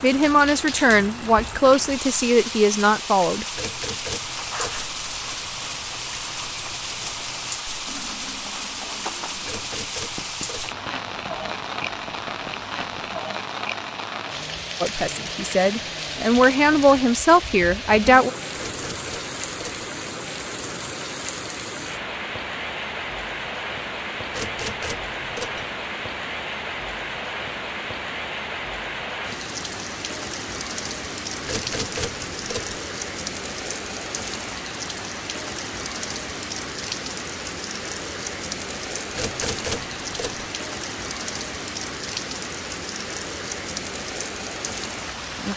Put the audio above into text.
Bid him on his return. Watch closely to see that he is not followed. Peasant, he said, and were Hannibal himself here, I doubt.